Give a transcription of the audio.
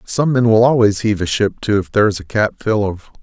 Some men will always heave a ship to if there is a cap full of